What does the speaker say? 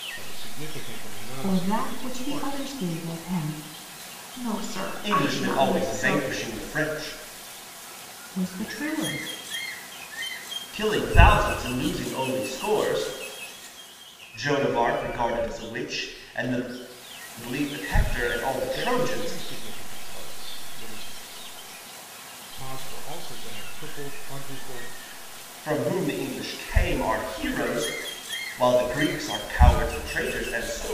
Or that which the others gave of him? No, sir. Englishmen are always vanquishing the French. Was the truer? Killing thousands and losing only scores. Joan of Arc regarded as a witch, and believed that Hector and all the Trojans. From whom the English came are heroes, while the Greeks are cowards and traitors, and so